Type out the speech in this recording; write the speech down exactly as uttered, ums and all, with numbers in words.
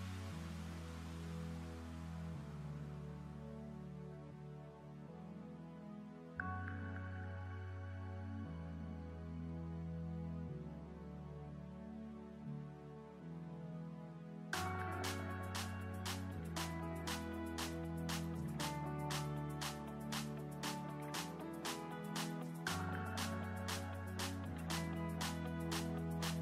(no speech)